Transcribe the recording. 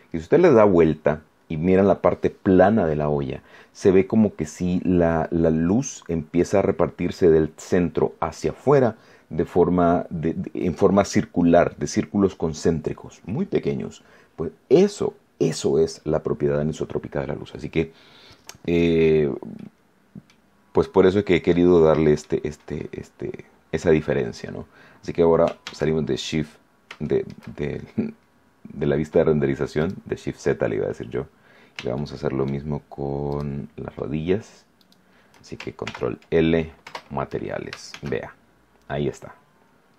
Y si usted le da vuelta y mira la parte plana de la olla, se ve como que sí la luz empieza a repartirse del centro hacia afuera en forma circular, de círculos concéntricos, muy pequeños. Pues eso es la propiedad anisotrópica de la luz. Así que, pues por eso es que he querido darle esa diferencia, ¿no? Así que ahora salimos de Shift, de la vista de renderización, de Shift Z le iba a decir yo. Y vamos a hacer lo mismo con las rodillas. Así que Control L, materiales. Vea, ahí está.